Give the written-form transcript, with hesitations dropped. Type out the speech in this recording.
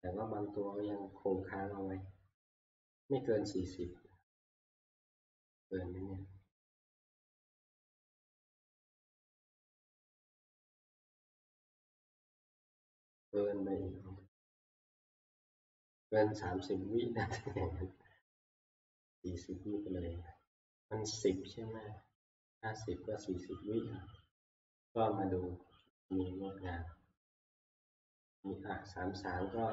แต่ว่าบางตัวยังคงค้างเอาไว้ไม่เกิน40เกินไหมเนี่ยเกินไปอีกเกิน30 วินาที40 วิไปเลยมัน10ใช่ไหม50ก็40 วิก็มาดูมีงดงามมี33ก็